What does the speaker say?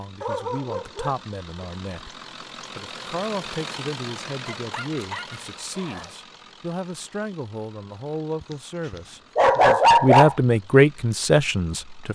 because we want the top men in our net. But if Karloff takes it into his head to get you, and succeeds, he'll have a stranglehold on the whole local service, because we'd have to make great concessions to